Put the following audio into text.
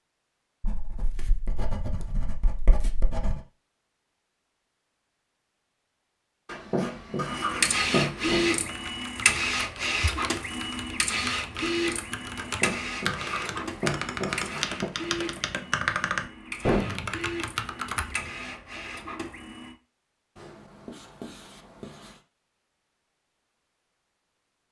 (no speech)